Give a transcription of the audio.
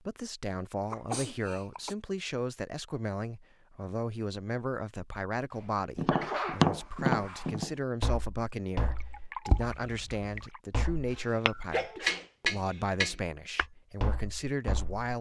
But this downfall of a hero simply shows that Esquemeling, although he was a member of the piratical body and was proud to consider himself a buccaneer, did not understand the true nature of a pirate, lawed by the Spanish, and were considered as wild